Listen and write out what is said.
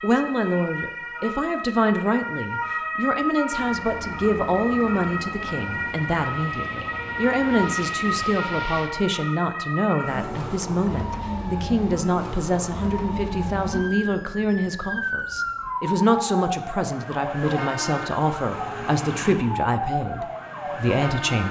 Well, my lord, if I have divined rightly, your eminence has but to give all your money to the king, and that immediately. Your eminence is too skillful a politician not to know that, at this moment, the king does not possess 150,000 livres clear in his coffers. It was not so much a present that I permitted myself to offer, as the tribute I paid. The antechamber